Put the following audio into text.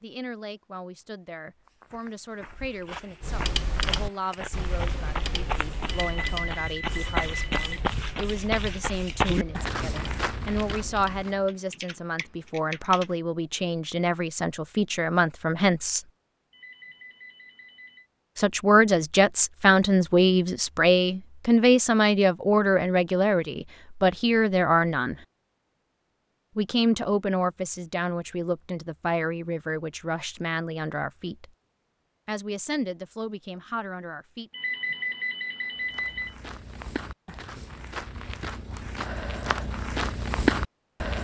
The inner lake, while we stood there, formed a sort of crater within itself. The whole lava sea rose about 8 feet, a glowing cone about 8 feet high was formed. It was never the same 2 minutes together, and what we saw had no existence a month before and probably will be changed in every essential feature a month from hence. Such words as jets, fountains, waves, spray convey some idea of order and regularity, but here there are none. We came to open orifices down which we looked into the fiery river which rushed madly under our feet. As we ascended, the flow became hotter under our feet.